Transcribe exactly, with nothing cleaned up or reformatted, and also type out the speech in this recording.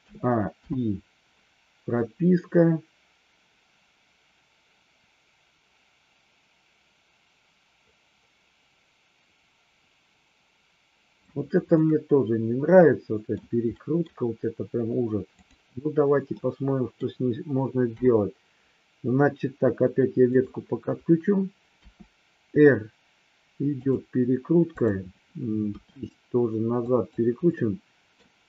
А и прописка. Вот это мне тоже не нравится, вот эта перекрутка, вот это прям ужас. Ну давайте посмотрим, что с ней можно сделать. Значит так, опять я ветку пока включу. R идет перекрутка, кисть тоже назад перекручиваем.